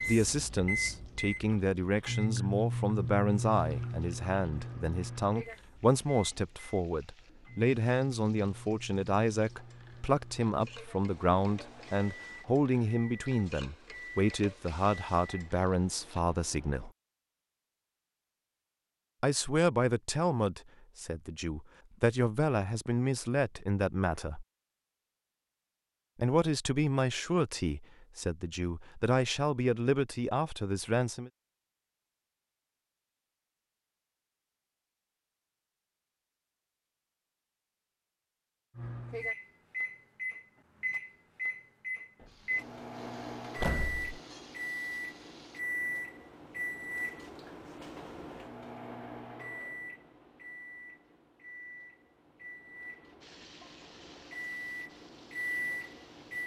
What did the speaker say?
The assistants, taking their directions more from the Baron's eye and his hand than his tongue, once more stepped forward, laid hands on the unfortunate Isaac, plucked him up from the ground, and, holding him between them, waited the hard-hearted Baron's farther signal. "I swear by the Talmud," said the Jew, "that your valor has been misled in that matter." "And what is to be my surety," said the Jew, "that I shall be at liberty after this ransom?"